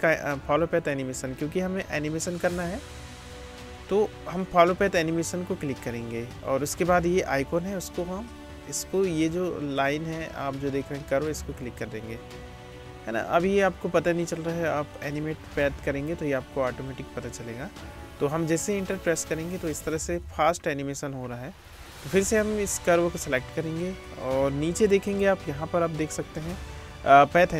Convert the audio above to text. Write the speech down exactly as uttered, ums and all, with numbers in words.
Follow path animation, क्योंकि हमें animation करना है तो हम फॉलो पैथ एनिमेशन को क्लिक करेंगे और उसके बाद ये आइकॉन है उसको हम इसको ये जो लाइन है आप जो देख रहे हैं कर्व, इसको क्लिक कर देंगे, है ना। अभी ये आपको पता नहीं चल रहा है, आप एनिमेट पैथ करेंगे तो ये आपको ऑटोमेटिक पता चलेगा। तो हम जैसे इंटर प्रेस करेंगे तो इस तरह से फास्ट एनिमेशन हो रहा है। तो फिर से हम इस कर्व को सिलेक्ट करेंगे और नीचे देखेंगे आप, यहाँ पर आप देख सकते हैं पैथ